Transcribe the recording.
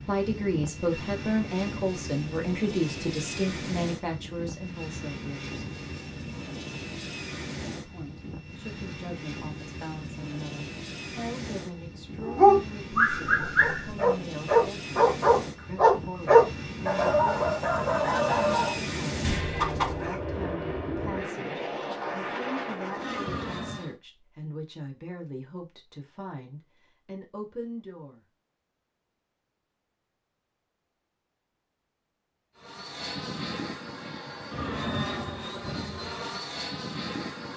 By degrees, both Hepburn and Colson were introduced to distinct manufacturers and wholesale dealers. He shook his judgment off its balance on another. I was at an extraordinary incident crept forward. And which I barely hoped to find, an open door.